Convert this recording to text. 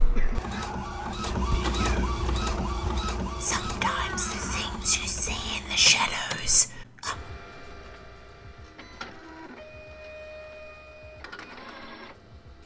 Sometimes the things you see in the shadows